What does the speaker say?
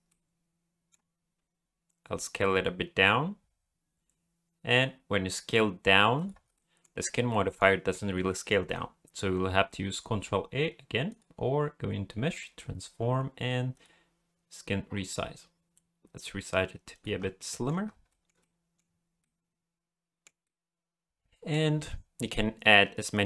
I'll scale it a bit down. And when you scale down, the skin modifier doesn't really scale down. So you'll have to use Ctrl-A again, or go into Mesh, Transform, and Skin Resize. Let's resize it to be a bit slimmer. And you can add as many